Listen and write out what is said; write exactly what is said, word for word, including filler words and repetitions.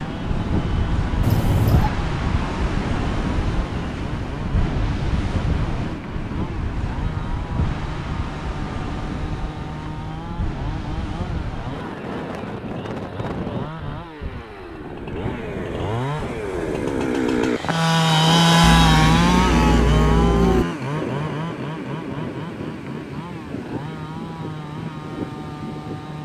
(no speech)